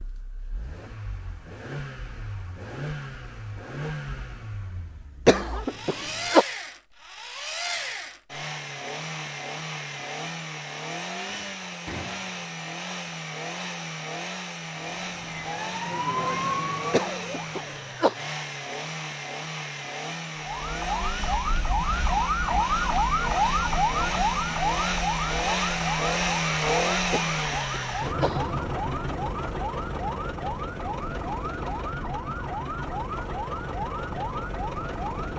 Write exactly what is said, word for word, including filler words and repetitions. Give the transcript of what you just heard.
(no speech)